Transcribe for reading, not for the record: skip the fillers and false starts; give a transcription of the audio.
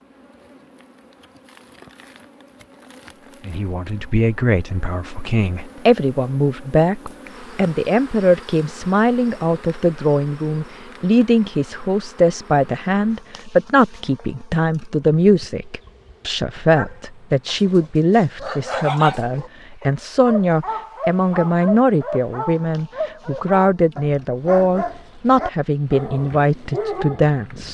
And he wanted to be a great and powerful king. Everyone moved back, and the emperor came smiling out of the drawing room, leading his hostess by the hand, but not keeping time to the music. She felt that she would be left with her mother, and Sonia among a minority of women who crowded near the wall, not having been invited to dance.